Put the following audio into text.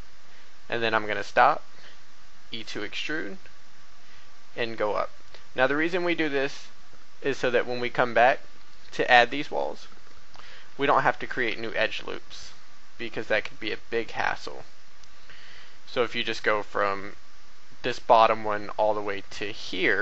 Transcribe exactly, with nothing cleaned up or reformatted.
and then I'm going to stop, E two extrude, and go up. Now the reason we do this is so that when we come back to add these walls, we don't have to create new edge loops, because that could be a big hassle. So if you just go from this bottom one all the way to here,